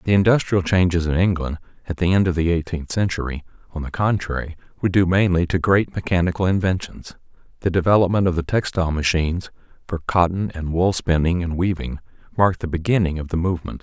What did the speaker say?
The industrial changes in England at the end of the 18th century, on the contrary, were due mainly to great mechanical inventions. The development of the textile machines for cotton and wool spinning and weaving marked the beginning of the movement.